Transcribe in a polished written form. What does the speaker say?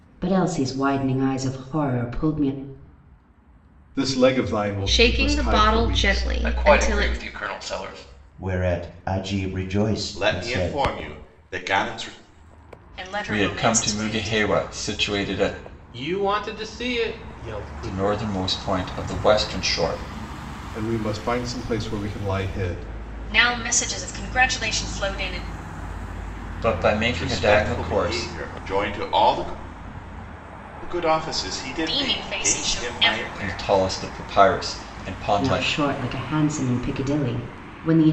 But Elsie's widening eyes of horror pulled me in. This leg of thine will shaking the bottle gently. I quite agree with you, Colonel Sellers. Whereat Ajib rejoiced. Let me inform you that Ganon's... We had come to Mugihewa, situated at... You wanted to see it, yelled the northernmost point of the western shore. And we must find some place where we can lie hid. Now messages of congratulations flowed in and... But by making a diagonal course... Joined to all the good offices he did... Beaming faces showed everywhere. In the tallest of papyrus and Pontine. Now short like a Hanson in Piccadilly, when the